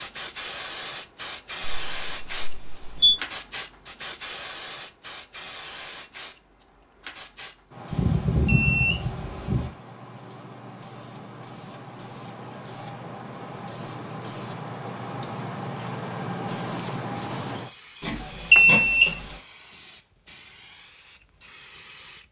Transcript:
(no speech)